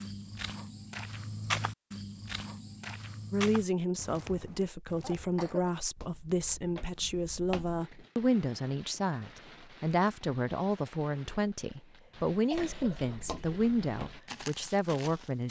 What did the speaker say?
Releasing himself with difficulty from the grasp of this impetuous lover. The windows on each side, and afterward all the 24, but Winnie was convinced the window, which several workmen